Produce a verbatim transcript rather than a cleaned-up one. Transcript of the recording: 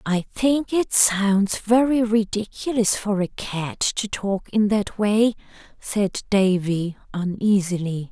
I think it sounds very ridiculous for a cat to talk in that way, said Davy uneasily.